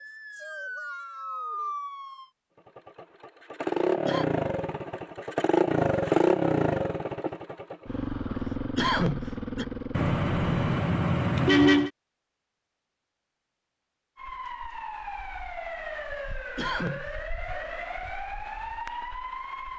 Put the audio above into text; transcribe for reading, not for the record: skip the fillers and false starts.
(no speech)